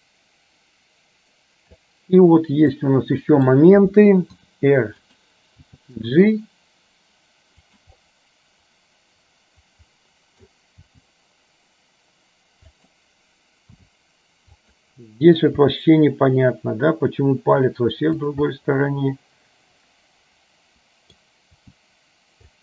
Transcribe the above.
И вот есть у нас еще моменты R, G. Здесь вот вообще непонятно, да, почему палец вообще в другой стороне.